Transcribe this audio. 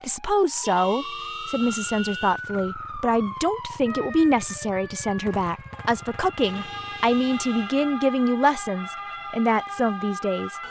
I suppose so, said Mrs. Censer thoughtfully, but I don't think it will be necessary to send her back. As for cooking, I mean to begin giving you lessons in that some of these days.